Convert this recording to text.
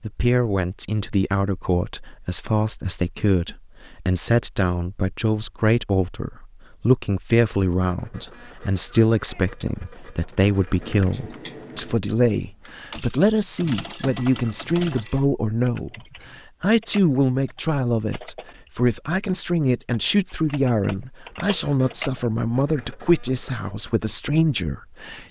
The pair went into the outer court as fast as they could, and sat down by Jove's great altar, looking fearfully round, and still expecting that they would be killed. For delay, but let us see whether you can string the bow or no. I too will make trial of it, for if I can string it and shoot through the iron, I shall not suffer my mother to quit this house with a stranger.